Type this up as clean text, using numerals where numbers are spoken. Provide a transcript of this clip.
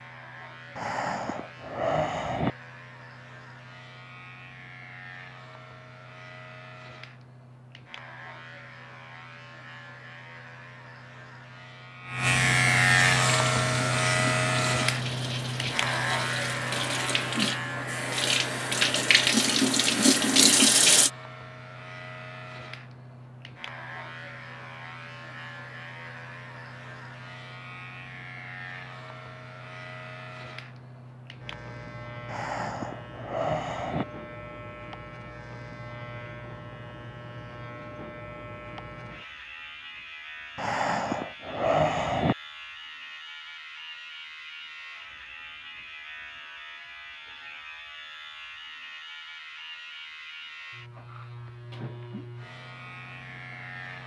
(no speech)